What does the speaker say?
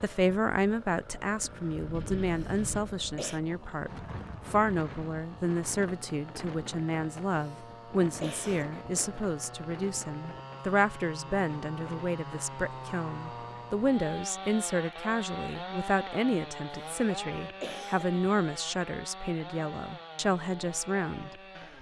The favor I am about to ask from you will demand unselfishness on your part, far nobler than the servitude to which a man's love, when sincere, is supposed to reduce him. The rafters bend under the weight of this brick kiln. The windows, inserted casually, without any attempt at symmetry, have enormous shutters painted yellow. Shall hedge us round.